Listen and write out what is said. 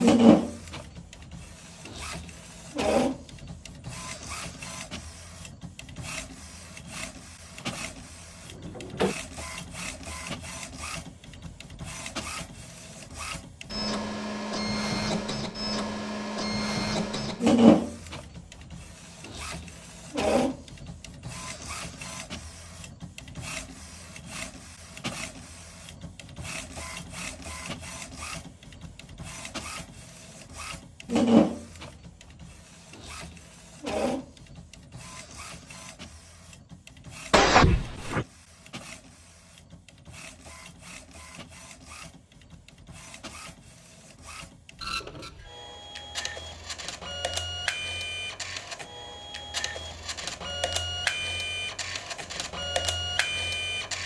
(no speech)